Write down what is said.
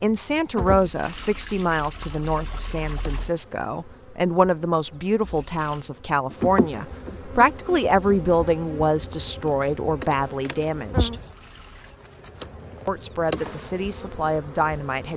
In Santa Rosa, 60 miles to the north of San Francisco, and one of the most beautiful towns of California, practically every building was destroyed or badly damaged. Reports spread that the city's supply of dynamite had